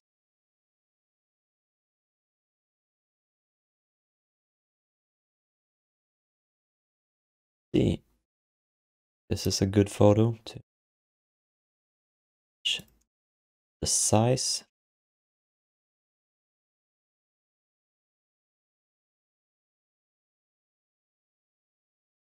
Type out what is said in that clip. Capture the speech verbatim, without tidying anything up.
See, this is a good photo to the size.